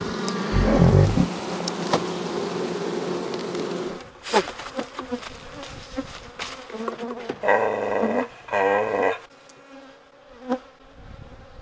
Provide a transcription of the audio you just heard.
(no speech)